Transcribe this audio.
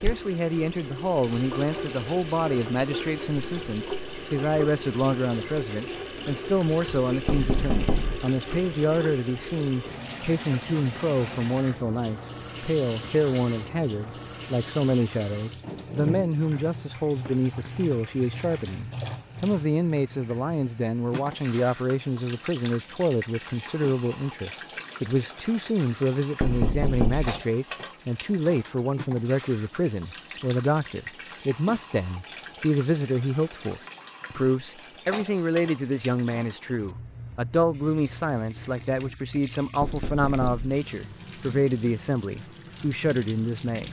Scarcely had he entered the hall when he glanced at the whole body of magistrates and assistants. His eye rested longer on the president, and still more so on the king's attorney. On this page the orator to be seen, pacing to and fro from morning till night, pale, careworn, and haggard, like so many shadows, the men whom justice holds beneath the steel she is sharpening. Some of the inmates of the lion's den were watching the operations of the prisoner's toilet with considerable interest. It was too soon for a visit from the examining magistrate, and too late for one from the director of the prison, or the doctor. It must, then, be the visitor he hoped for. Proofs. Everything related to this young man is true. A dull, gloomy silence, like that which precedes some awful phenomena of nature, pervaded the assembly, who shuddered in dismay.